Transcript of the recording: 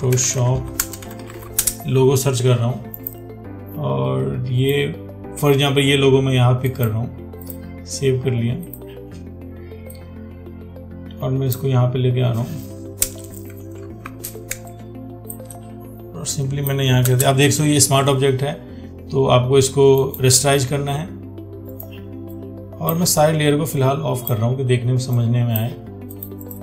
तो शॉप लोगो सर्च कर रहा हूँ और ये फॉर एग्जाम्पल ये लोगो मैं यहाँ पिक कर रहा हूँ, सेव कर लिया और मैं इसको यहाँ पे लेके आ रहा हूँ और सिंपली मैंने यहाँ कर दिया। आप देख सकते हो ये स्मार्ट ऑब्जेक्ट है, तो आपको इसको रेस्टराइज करना है और मैं सारे लेयर को फिलहाल ऑफ कर रहा हूँ कि देखने में समझने में आए।